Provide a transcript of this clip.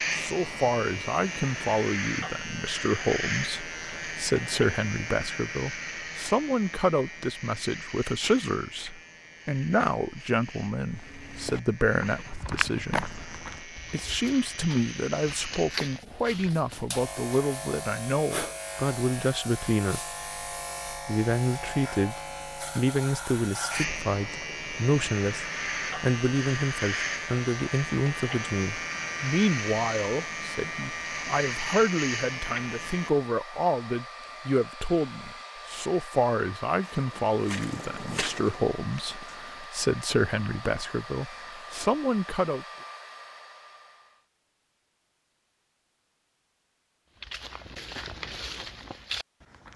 So far as I can follow you then, Mr. Holmes, said Sir Henry Baskerville, someone cut out this message with a scissors. And now, gentlemen, said the baronet with decision, it seems to me that I've spoken quite enough about the little that I know. God will judge between us. We then retreated, leaving Mr. Willis stupefied, motionless, and believing himself under the influence of a dream. Meanwhile, said he, I have hardly had time to think over all that you have told me. So far as I can follow you then, Mr. Holmes, said Sir Henry Baskerville, someone cut out...